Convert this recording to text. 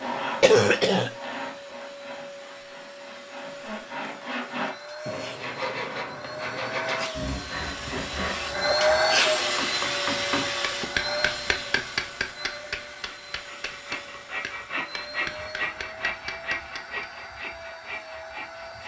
(no speech)